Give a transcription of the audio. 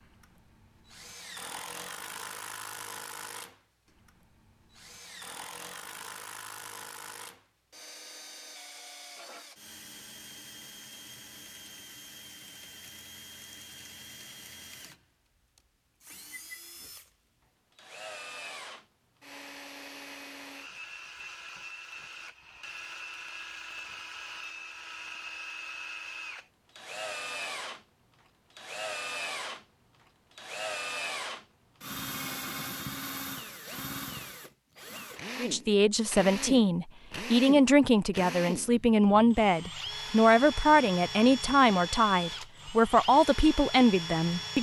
Reached the age of 17, eating and drinking together and sleeping in one bed, nor ever parting at any time or tide, wherefore all the people envied them.